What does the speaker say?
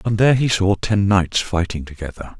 and there he saw 10 knights fighting together.